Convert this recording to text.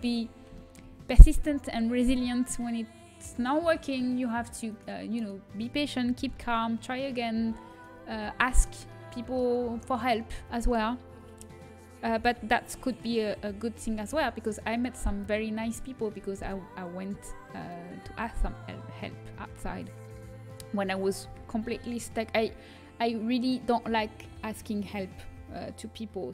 be persistent and resilient. When it's not working, you have to, you know, be patient, keep calm, try again, ask people for help as well. But that could be a good thing as well, because I met some very nice people because I went to ask some help outside when I was completely stuck. I really don't like asking help to people.